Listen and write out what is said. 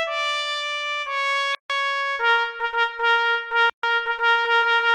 (no speech)